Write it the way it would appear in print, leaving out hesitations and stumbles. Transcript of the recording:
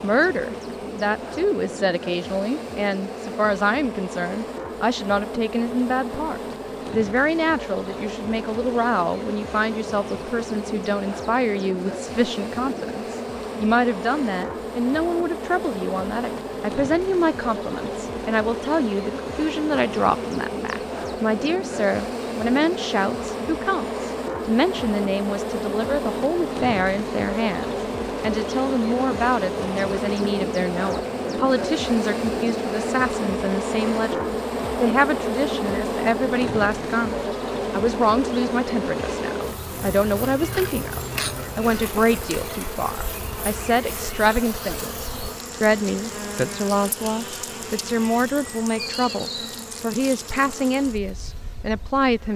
Murder. That, too, is said occasionally, and, so far as I am concerned, I should not have taken it in bad part. It is very natural that you should make a little row when you find yourself with persons who don't inspire you with sufficient confidence. You might have done that, and no one would have troubled you on that account. I present you my compliments, and I will tell you the conclusion that I draw from that fact. My dear sir, when a man shouts, who comes? To mention the name was to deliver the whole affair into their hands, and to tell them more about it than there was any need of their knowing. Politicians are confused with assassins in the same legend. They have a tradition as to everybody's last comment. I was wrong to lose my temper just now. I don't know what I was thinking of. I went a great deal too far. I said extravagant things. Dread me, said Sir Launcelot, that Sir Mordred will make trouble, for he is passing envious, and applieth himself